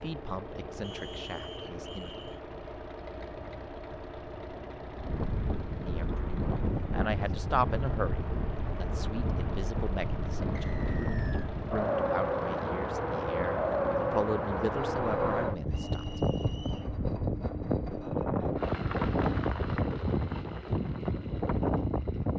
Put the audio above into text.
feed pump eccentric shaft is empty. And I had to stop in a hurry. That sweet invisible mechanism crooned about my ears in the air and followed me whithersoever I went stopped.